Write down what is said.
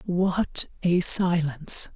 What a silence!